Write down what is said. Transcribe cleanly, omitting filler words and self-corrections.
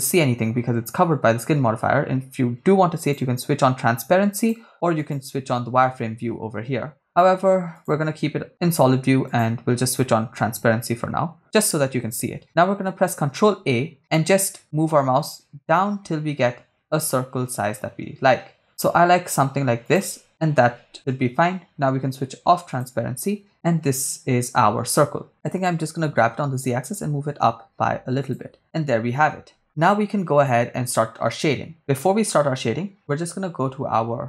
see anything because it's covered by the skin modifier. And if you do want to see it, you can switch on transparency or you can switch on the wireframe view over here. However, we're going to keep it in solid view and we'll just switch on transparency for now, just so that you can see it. Now we're going to press Ctrl A and just move our mouse down till we get a circle size that we like. So I like something like this, and that should be fine. Now we can switch off transparency and this is our circle. I think I'm just going to grab it on the Z-axis and move it up by a little bit. And there we have it. Now we can go ahead and start our shading. Before we start our shading, we're just going to go to our